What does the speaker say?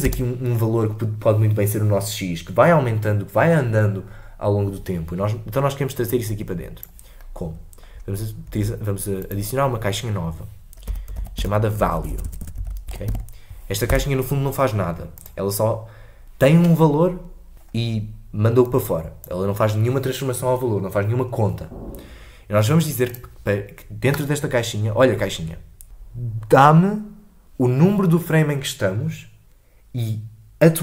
aqui um valor que pode muito bem ser o nosso X, que vai aumentando, que vai andando ao longo do tempo. Então nós queremos trazer isso aqui para dentro. Como? Vamos adicionar uma caixinha nova, chamada value. Okay? Esta caixinha no fundo não faz nada. Ela só tem um valor e mandou para fora. Ela não faz nenhuma transformação ao valor, não faz nenhuma conta. E nós vamos dizer que dentro desta caixinha, olha caixinha, dá-me o número do frame em que estamos e